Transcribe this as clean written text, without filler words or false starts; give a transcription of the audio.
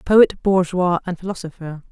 poet, bourgeois and philosopher.